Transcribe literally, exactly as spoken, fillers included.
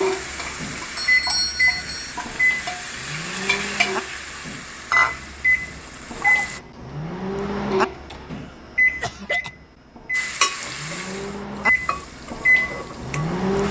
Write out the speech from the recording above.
(no speech)